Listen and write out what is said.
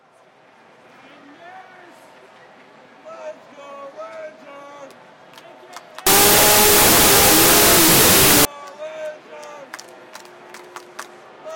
(no speech)